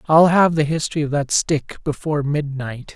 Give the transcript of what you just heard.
I'll have the history of that stick before midnight.